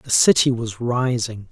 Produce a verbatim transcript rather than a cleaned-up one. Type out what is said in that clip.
The city was rising.